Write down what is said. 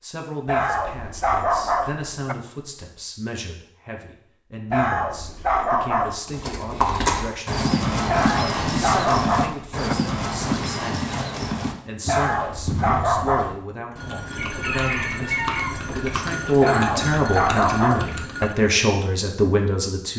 Several minutes passed thus. Then a sound of footsteps, measured, heavy, and new ones, became distinctly audible in the direction of the house. Suddenly it came at first out of sight and Soames moved slowly, without halt, without intermission, with a tranquil and terrible continuity, at their shoulders, at the windows of the 2